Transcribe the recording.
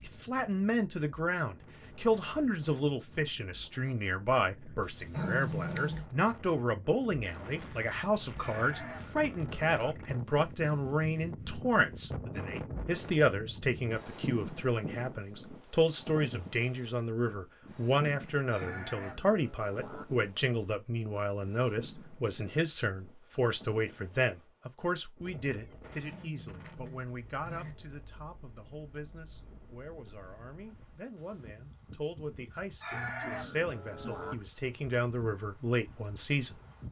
It flattened men to the ground, killed hundreds of little fish in a stream nearby, bursting their air bladders, knocked over a bowling alley like a house of cards, frightened cattle, and brought down rain in torrents with an 8. Hiss the others, taking up the cue of thrilling happenings, told stories of dangers on the river, one after another, until the tardy pilot, who had jingled up meanwhile unnoticed, was in his turn forced to wait for them. Of course, we did it easily, but when we got up to the top of the whole business, where was our army? Then one man told what the ice did to a sailing vessel he was taking down the river late one season.